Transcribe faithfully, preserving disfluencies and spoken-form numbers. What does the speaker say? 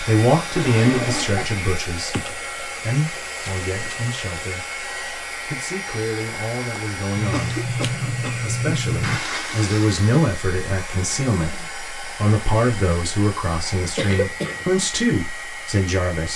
They walked to the end of the stretch of bushes, and, while yet in shelter, could see clearly all that was going on, especially as there was no effort at concealment on the part of those who were crossing the stream. "Hunch too," said Jarvis,